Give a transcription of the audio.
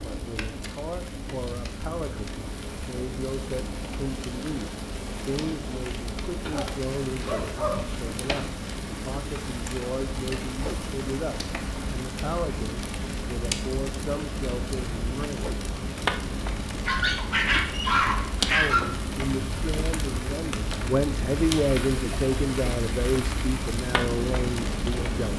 The card for a palatable may note that inconvenient. Things may be quickly thrown into the house taken out. Pockets and drawers may be fitted up, and the palatable will afford some shelter in rain. However, in the Strand in London, whence heavy wagons are taken down a very steep and narrow lane to a dump.